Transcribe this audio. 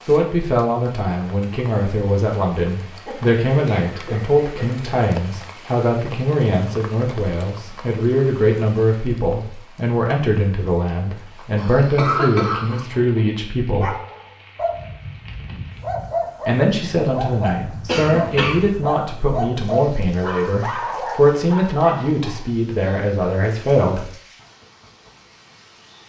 So it befell on a time when King Arthur was at London, there came a knight and told King Ryence how that the King Rience of North Wales had reared a great number of people, and were entered into the land, and burnt and slew the king's true liege people. And then she said unto the knight, Sir, it needeth not to put me to more pain or labour, for it seemeth not you to speed there as other has failed.